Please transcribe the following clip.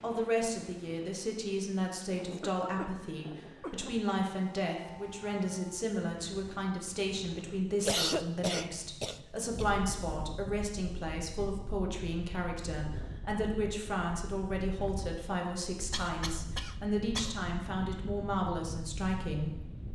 All the rest of the year, the city is in that state of dull apathy between life and death, which renders it similar to a kind of station between this world and the next, a sublime spot, a resting place full of poetry and character, and at which France had already halted 5 or 6 times, and that each time found it more marvellous and striking.